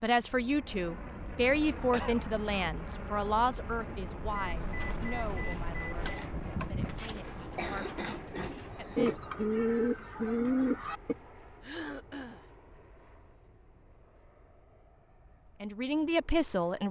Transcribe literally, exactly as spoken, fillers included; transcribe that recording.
But as for you two, bear ye forth into the lands, for Allah's earth is wide. Know, O my lords, that it paineth me to marvel at this. And reading the epistle and